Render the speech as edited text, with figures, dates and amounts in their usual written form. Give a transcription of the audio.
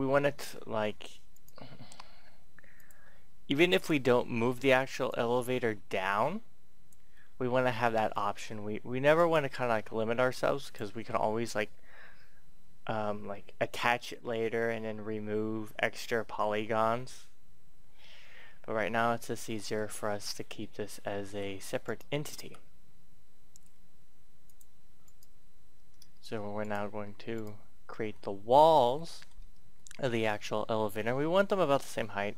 we want it to, like, even if we don't move the actual elevator down, we want to have that option. We never want to kind of like limit ourselves, because we can always like attach it later and then remove extra polygons. But right now it's just easier for us to keep this as a separate entity. So we're now going to create the walls of the actual elevator. We want them about the same height.